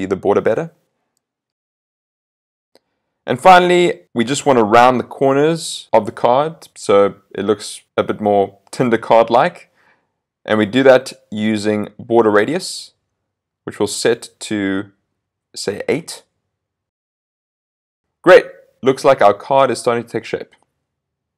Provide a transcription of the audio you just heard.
the border better. And finally, we just want to round the corners of the card so it looks a bit more Tinder card-like. And we do that using border radius, which we'll set to, say, 8. Great. Looks like our card is starting to take shape.